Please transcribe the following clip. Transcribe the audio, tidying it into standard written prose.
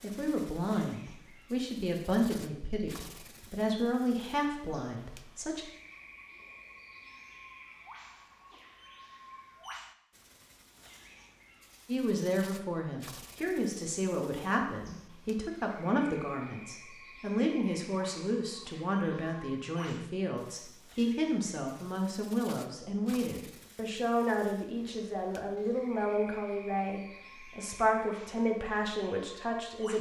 If we were blind, we should be abundantly pitied, but as we're only half blind, such He was there before him. Curious to see what would happen, he took up one of the garments, and leaving his horse loose to wander about the adjoining fields, he hid himself among some willows and waited. There shone out of each of them a little melancholy ray, a spark of timid passion which touched Isabel.